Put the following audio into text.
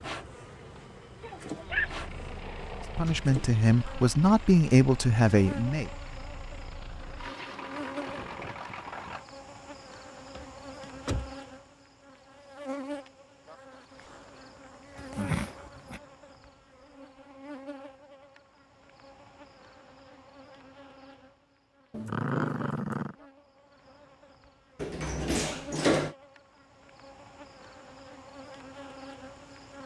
Punishment to him was not being able to have a mate.